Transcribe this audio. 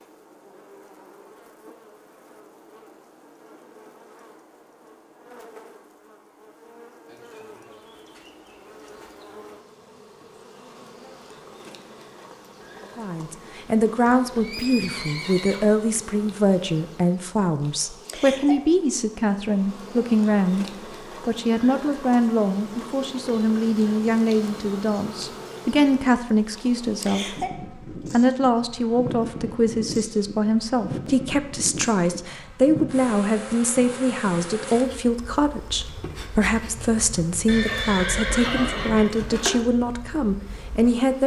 And the grounds were beautiful with the early spring verdure and flowers. "Where can he be?" said Catherine, looking round. But she had not looked round long before she saw him leading a young lady to the dance. Again Catherine excused herself, and at last he walked off to quiz his sisters by himself. He kept his tryst. They would now have been safely housed at Oldfield Cottage. Perhaps Thurston, seeing the clouds, had taken for granted that she would not come, and he had